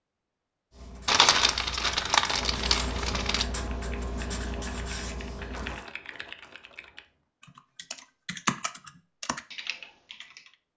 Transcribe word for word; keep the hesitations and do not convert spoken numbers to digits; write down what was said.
(no speech)